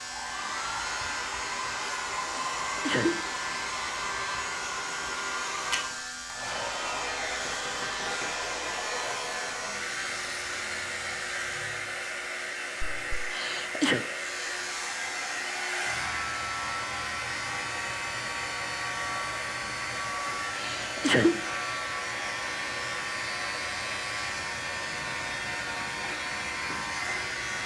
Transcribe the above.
(no speech)